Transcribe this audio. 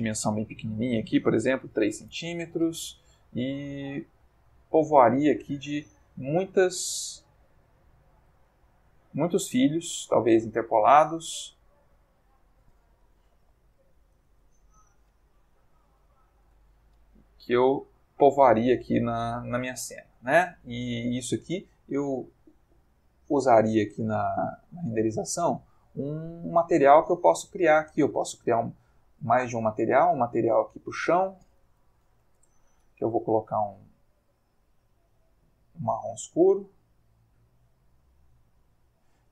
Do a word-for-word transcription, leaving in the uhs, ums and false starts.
dimensão bem pequenininha aqui, por exemplo, três centímetros, e povoaria aqui de muitas, muitos filhos, talvez interpolados. Que eu povoaria aqui na, na minha cena, né? E isso aqui eu usaria aqui na, na renderização um material que eu posso criar aqui. Eu posso criar um, mais de um material, um material aqui para o chão, que eu vou colocar um, um marrom escuro.